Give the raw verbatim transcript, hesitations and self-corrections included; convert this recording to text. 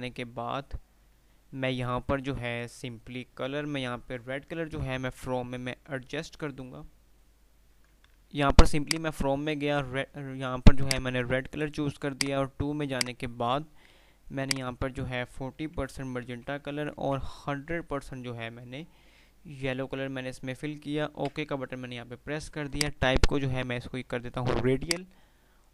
के बाद मैं यहाँ पर जो है सिंपली कलर में यहाँ पे रेड कलर जो है मैं फ्रॉम में मैं एडजस्ट कर दूंगा। यहाँ पर सिंपली मैं फ्रॉम में गया, यहाँ पर जो है मैंने रेड कलर चूज़ कर दिया और टू में जाने के बाद मैंने यहाँ पर जो है फोर्टी परसेंट मजेंटा कलर और हंड्रेड परसेंट जो है मैंने येलो कलर मैंने इसमें फिल किया। ओके का बटन मैंने यहाँ पे प्रेस कर दिया। टाइप को जो है मैं इसको कर देता हूँ रेडियल